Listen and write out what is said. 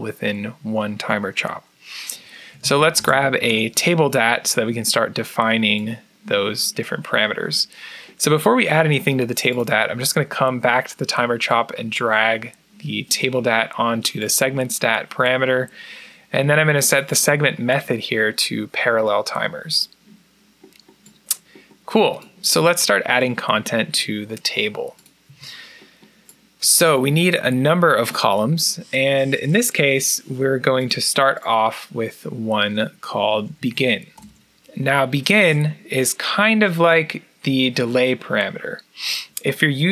within one timer chop. So let's grab a table dat so that we can start defining those different parameters. So before we add anything to the table dat, I'm just going to come back to the timer chop and drag the table dat onto the segment stat parameter. And then I'm going to set the segment method here to parallel timers. Cool. So let's start adding content to the table. So we need a number of columns, and in this case, we're going to start off with one called begin. Now begin is kind of like the delay parameter. If you're